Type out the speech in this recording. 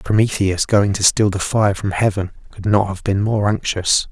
Prometheus, going to steal the fire from heaven, could not have been more anxious.